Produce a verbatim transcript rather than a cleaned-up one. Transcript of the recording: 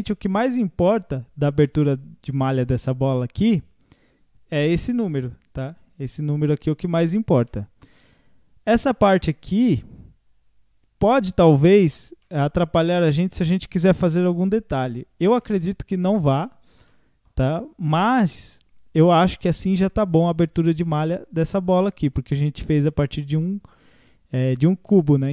O que mais importa da abertura de malha dessa bola aqui é esse número, tá? Esse número aqui é o que mais importa. Essa parte aqui pode talvez atrapalhar a gente se a gente quiser fazer algum detalhe. Eu acredito que não vá, tá? Mas eu acho que assim já tá bom a abertura de malha dessa bola aqui, porque a gente fez a partir de um, é, de um cubo, né?